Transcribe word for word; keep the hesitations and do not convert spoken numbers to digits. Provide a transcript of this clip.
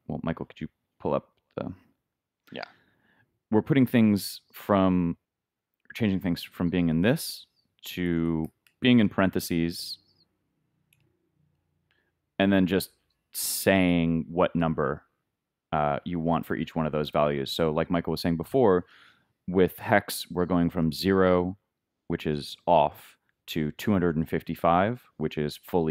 well, Michael, could you pull up the... Yeah. We're putting things from, changing things from being in this to being in parentheses, and then just saying what number uh, you want for each one of those values. So like Michael was saying before, with hex, we're going from zero, which is off, to two hundred fifty-five, which is fully